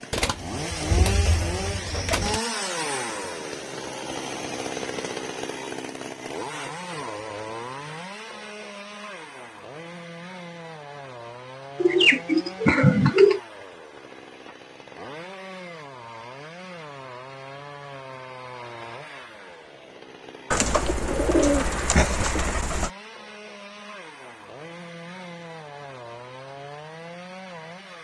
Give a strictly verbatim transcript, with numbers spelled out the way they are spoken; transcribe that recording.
(no speech)